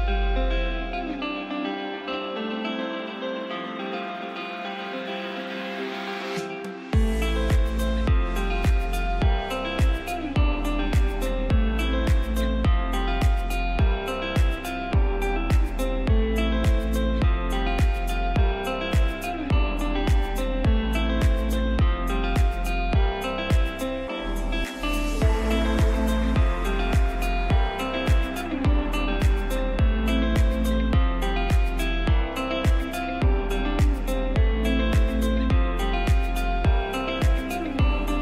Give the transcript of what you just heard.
(no speech)